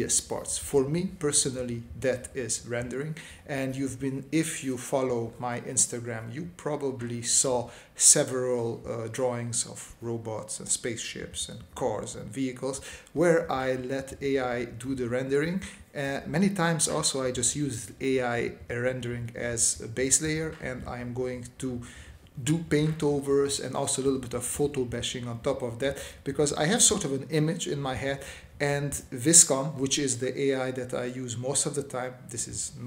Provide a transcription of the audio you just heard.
parts. For me personally, that is rendering. And if you follow my Instagram, you probably saw several drawings of robots and spaceships and cars and vehicles where I let AI do the rendering. Many times also I just use AI rendering as a base layer, and I am going to do paint overs and also a little bit of photo bashing on top of that, because I have sort of an image in my head, and Viscom, which is the AI that I use most of the time, this is